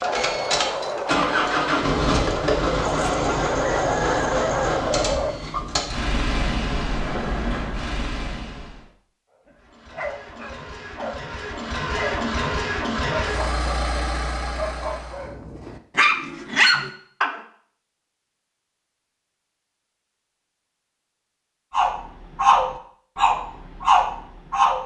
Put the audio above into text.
(no speech)